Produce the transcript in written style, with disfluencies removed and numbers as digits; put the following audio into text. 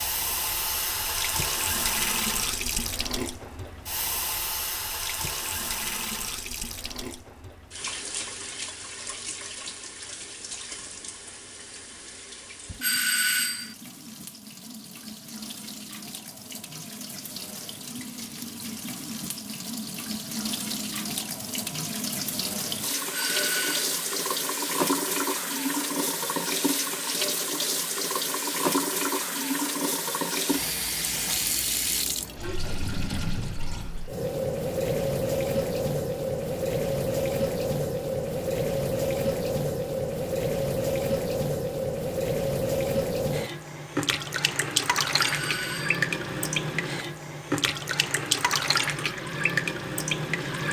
(no speech)